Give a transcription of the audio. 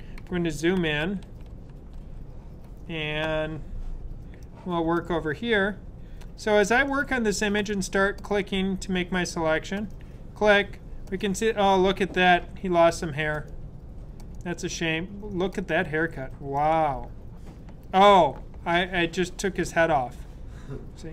We're going to zoom in, and we'll work over here. So as I work on this image and start clicking to make my selection, click, we can see, oh, look at that. He lost some hair. That's a shame. Look at that haircut. Wow. Oh, I just took his head off. See?